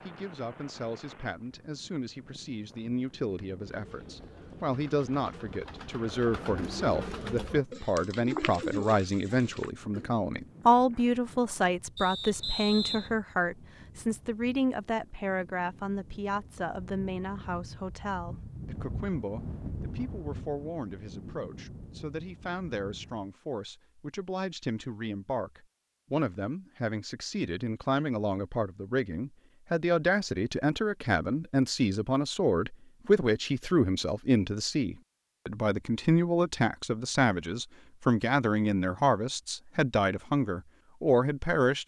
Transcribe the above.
He gives up and sells his patent as soon as he perceives the inutility of his efforts, while he does not forget to reserve for himself the 5th part of any profit arising eventually from the colony. All beautiful sights brought this pang to her heart since the reading of that paragraph on the piazza of the Mena House Hotel. At Coquimbo, the people were forewarned of his approach, so that he found there a strong force, which obliged him to re-embark. One of them, having succeeded in climbing along a part of the rigging, had the audacity to enter a cabin and seize upon a sword, with which he threw himself into the sea. By the continual attacks of the savages, from gathering in their harvests, had died of hunger, or had perished